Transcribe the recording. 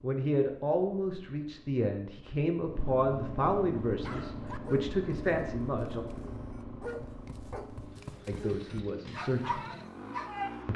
When he had almost reached the end, he came upon the following verses, which took his fancy much, like those he was in search of.